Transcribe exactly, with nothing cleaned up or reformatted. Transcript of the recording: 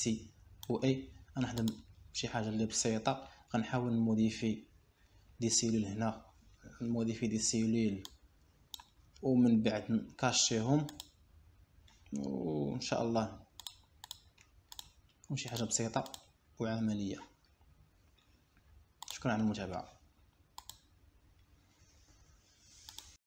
سي و اي. غنخدم شي حاجه اللي بسيطه، غنحاول نموديفي دي سيلول هنا، نموديفي دي سيلول ومن بعد نكاشيهم وان شاء الله شي حاجه بسيطه وعمليه. شكرا على المتابعه.